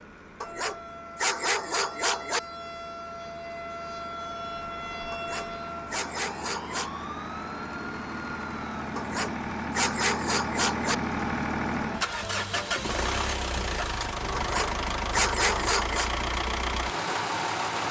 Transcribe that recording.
(no speech)